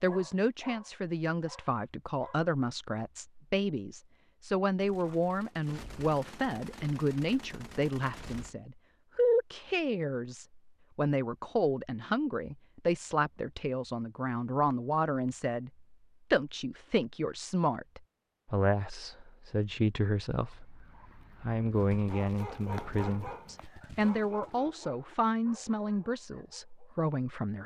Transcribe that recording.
There was no chance for the youngest 5 to call other muskrats babies, so when they were warm and well-fed and good-natured, they laughed and said, "Who cares?" When they were cold and hungry, they slapped their tails on the ground or on the water and said, "Don't you think you're smart?" "Alas," said she to herself, "I am going again into my prison." And there were also fine-smelling bristles growing from their